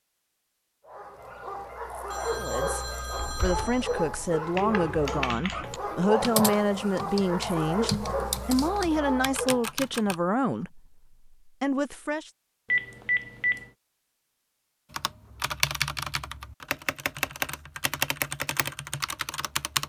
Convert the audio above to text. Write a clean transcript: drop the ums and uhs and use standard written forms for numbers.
For the French cooks had long ago gone, the hotel management being changed, and Molly had a nice little kitchen of her own. And with fresh...